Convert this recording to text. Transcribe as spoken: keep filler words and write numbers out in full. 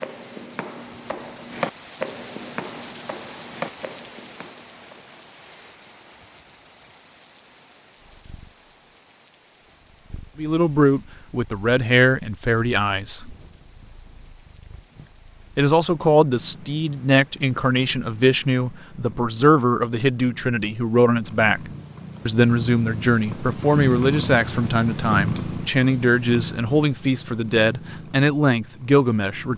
Chubby little brute with the red hair and ferrety eyes. It is also called the steed-necked incarnation of Vishnu, the preserver of the Hindu trinity, who rode on its back. Then resumed their journey, performing religious acts from time to time, chanting dirges and holding feasts for the dead, and at length Gilgamesh returned